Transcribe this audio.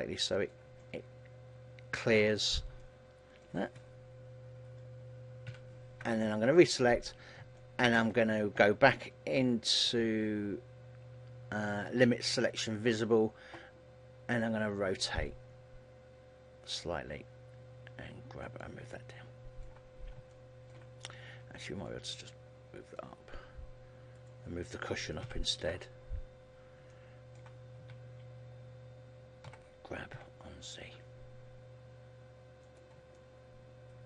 so it clears that. And then I'm going to reselect, and I'm going to go back into limit selection visible, and I'm going to rotate slightly and grab it and move that down. Actually, we might be able to just move that up and move the cushion up instead. Grab on Z.